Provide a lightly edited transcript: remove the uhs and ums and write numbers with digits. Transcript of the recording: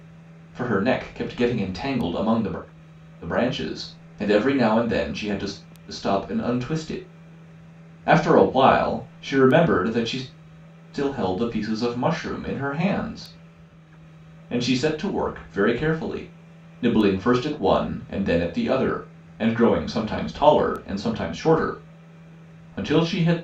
for her neck kept getting entangled among the branches, and every now and then she had to stop and untwist it. After a while, she remembered that she still held the pieces of mushroom in her hands, and she set to work very carefully, nibbling first at one and then at the other, and growing sometimes taller and sometimes shorter, until she had